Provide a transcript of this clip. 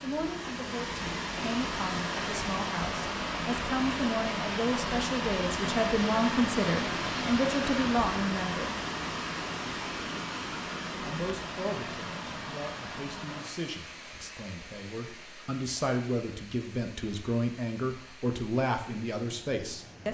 The morning of the 14th came upon them at the small house, as comes the morning of those special days which have been long considered, and which are to be long remembered. "A most horrible thing to pull out a hasty decision!" exclaimed Heyward, undecided whether to give vent to his growing anger, or to laugh in the other's face.